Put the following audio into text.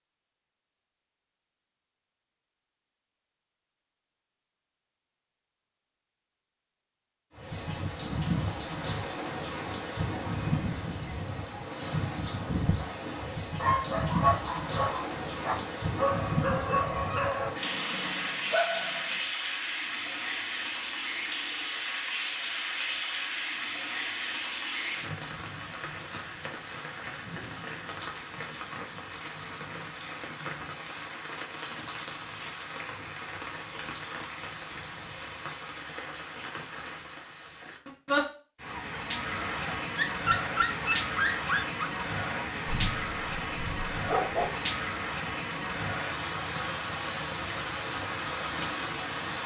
(no speech)